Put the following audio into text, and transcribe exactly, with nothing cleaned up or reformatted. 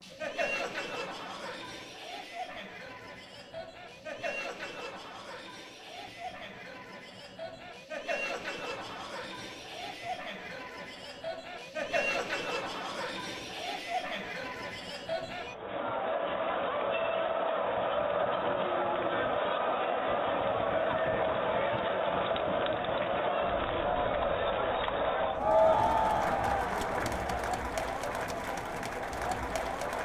(no speech)